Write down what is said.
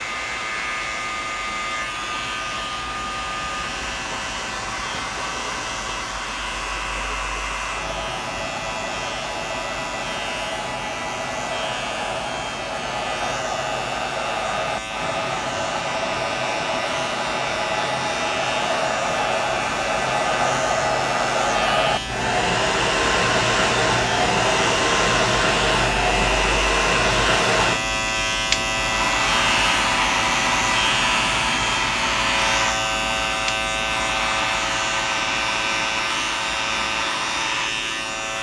(no speech)